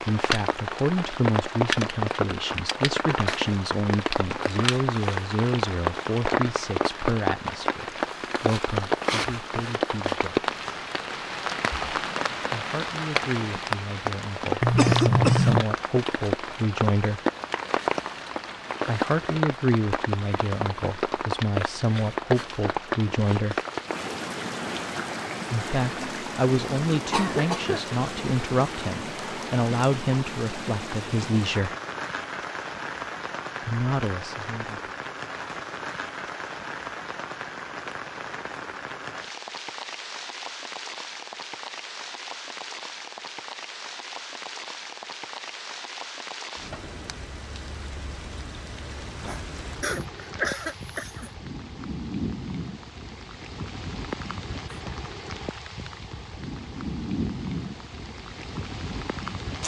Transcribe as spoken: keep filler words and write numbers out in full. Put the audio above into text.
In fact, according to the most recent calculations, this reduction is only zero point zero zero zero zero four three six per atmosphere, or per every thirty feet of depth. I partly agree with you, my dear uncle, my somewhat hopeful rejoinder. I heartily agree with you, my dear uncle, was my somewhat hopeful rejoinder. In fact, I was only too anxious not to interrupt him, and allowed him to reflect at his leisure. The Nautilus is waiting.